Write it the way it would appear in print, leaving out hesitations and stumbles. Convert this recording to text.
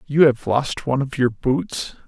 You have lost one of your boots?